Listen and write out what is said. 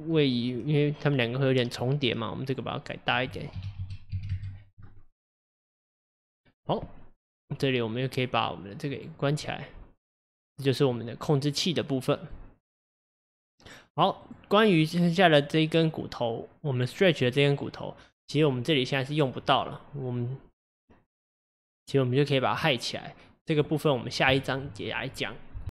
位移，因为他们两个会有点重叠嘛，我们这个把它改大一点。好，这里我们又可以把我们的这个关起来，这就是我们的控制器的部分。好，关于剩下的这一根骨头，我们 stretch 的这根骨头，其实我们这里现在是用不到了，其实我们就可以把它height起来。这个部分我们下一章节来讲。